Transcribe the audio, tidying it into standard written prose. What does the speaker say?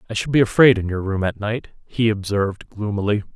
"I should be afraid in your room at night," he observed gloomily.